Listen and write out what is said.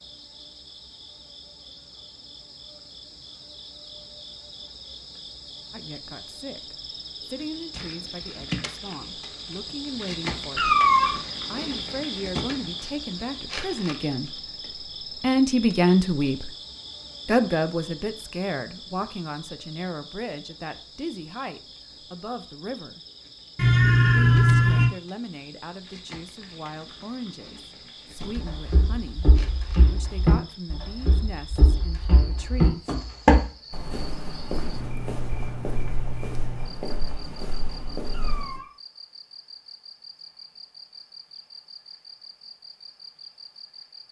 I yet got sick, sitting in the trees by the edge of the swamp, looking and waiting for him. I am afraid we are going to be taken back to prison again. And he began to weep. Gub-Gub was a bit scared, walking on such a narrow bridge at that dizzy height above the river. They used to make their lemonade out of the juice of wild oranges, sweetened with honey, which they got from the bees' nests in hollow trees.